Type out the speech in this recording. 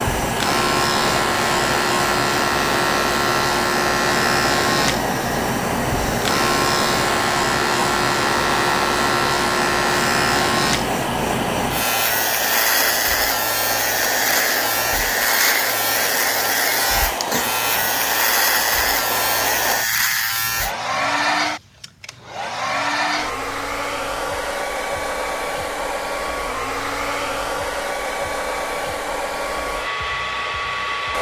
(no speech)